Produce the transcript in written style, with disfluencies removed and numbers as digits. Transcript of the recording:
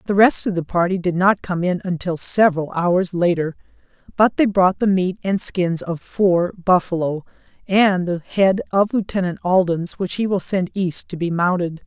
The rest of the party did not come in until several hours later, but they brought the meat and skins of 4 buffalo, and the head of Lieutenant Alden's, which he will send east to be mounted.